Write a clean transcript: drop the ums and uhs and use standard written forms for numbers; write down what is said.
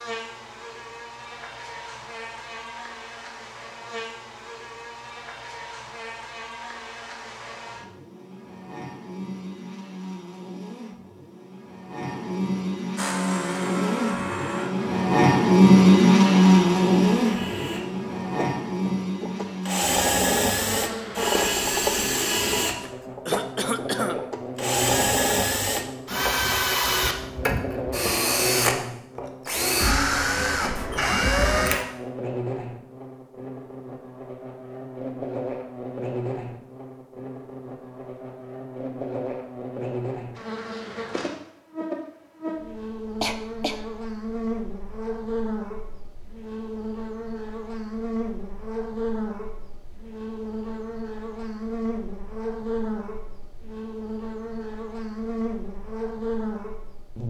(no speech)